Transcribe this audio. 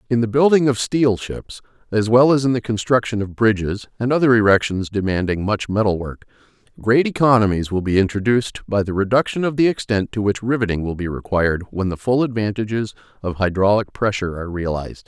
In the building of steel ships, as well as in the construction of bridges and other erections demanding much metalwork, great economies will be introduced by the reduction of the extent to which riveting will be required when the full advantages of hydraulic pressure are realized.